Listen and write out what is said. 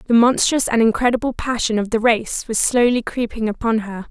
The monstrous and incredible passion of the race was slowly creeping upon her.